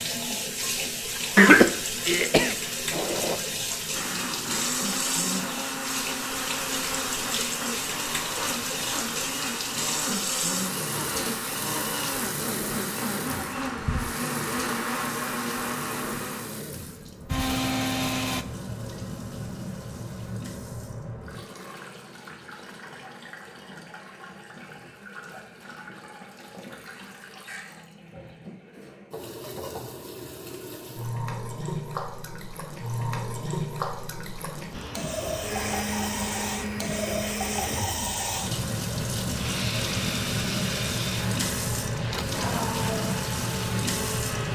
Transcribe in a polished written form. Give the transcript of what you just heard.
(no speech)